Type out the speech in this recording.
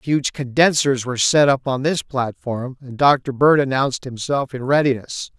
Huge condensers were set up on this platform, and Dr. Bird announced himself in readiness.